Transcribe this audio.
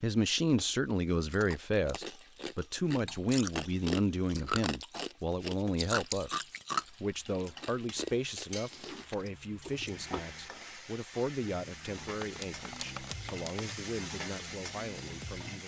His machine certainly goes very fast, but too much wind will be the undoing of him, while it will only help us. Which, though hardly spacious enough for a few fishing smacks, would afford the yacht a temporary anchorage, so long as the wind did not blow violently from either